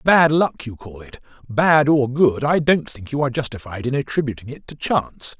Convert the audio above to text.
Bad luck, you call it. Bad or good, I don't think you are justified in attributing it to chance.